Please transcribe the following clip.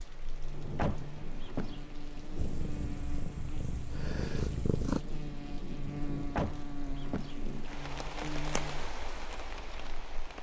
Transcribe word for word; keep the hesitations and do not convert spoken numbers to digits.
(no speech)